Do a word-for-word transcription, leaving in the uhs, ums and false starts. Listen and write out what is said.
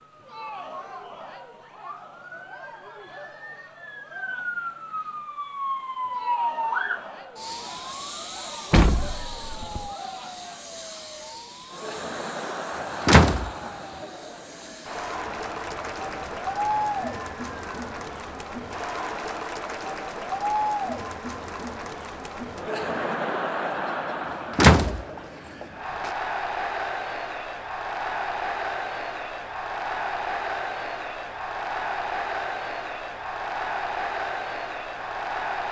(no speech)